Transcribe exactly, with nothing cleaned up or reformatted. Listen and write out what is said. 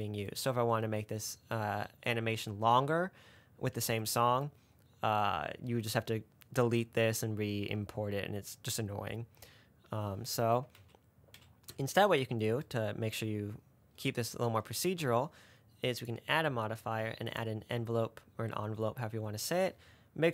being used. So if I want to make this uh, animation longer with the same song, uh, you would just have to delete this and re-import it, and it's just annoying. Um, so instead, what you can do to make sure you keep this a little more procedural is we can add a modifier and add an envelope or an envelope, however you want to say it. Make